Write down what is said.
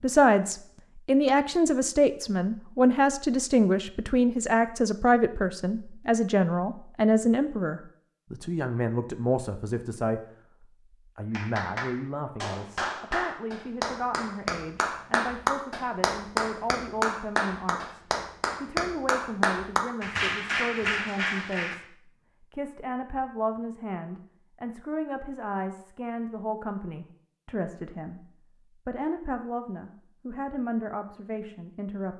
Besides, in the actions of a statesman, one has to distinguish between his acts as a private person, as a general, and as an emperor. The two young men looked at Morcerf as if to say, "Are you mad, or are you laughing at us?" Apparently she had forgotten her age, and by force of habit employed all the old feminine arts. He turned away from her with a grimace that distorted his handsome face, kissed Anna Pavlovna's hand, and screwing up his eyes, scanned the whole company. Interested him. But Anna Pavlovna, who had him under observation, interrupted.